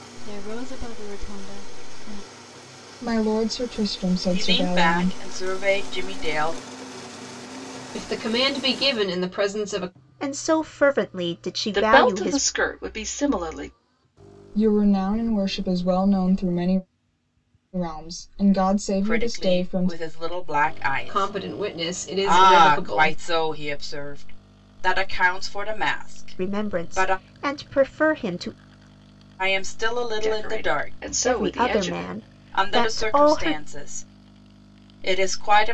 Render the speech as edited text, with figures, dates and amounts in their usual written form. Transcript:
They rose above the rotunda. My lord Sir Tristram, said Sir Gawain. He leaned back and surveyed Jimmy Dale. If the command be given in the presence of a... And so fervently did she value his... The belt of the skirt would be similarly... Your renown and worship is well known through many realms, and God save you this day from... with his little black eyes. Competent witness, it is irrevocable. Quite so, he observed. That accounts for the mask. Remembrance, but and prefer him to... I am still a little in the dark, and so with the other man, under the circumstances. It is quite